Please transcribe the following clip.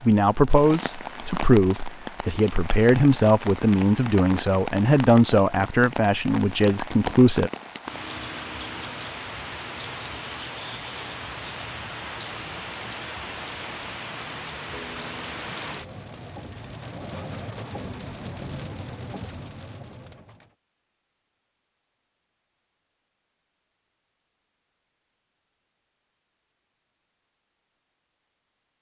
We now propose to prove that he had prepared himself with the means of doing so, and had done so after a fashion which is conclusive.